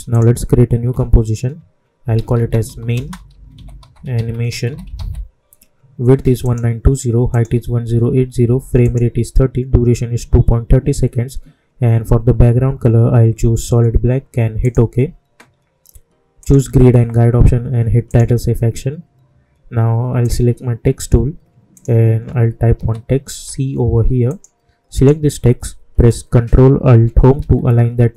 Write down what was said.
So now let's create a new composition. I'll call it as main animation. Width is 1920, height is 1080, frame rate is 30, duration is 2.30 seconds, and for the background color I'll choose solid black and hit OK. Choose grid and guide option and hit title safe action. Now I'll select my text tool and I'll type on text C over here. Select this text, press Ctrl Alt Home to align that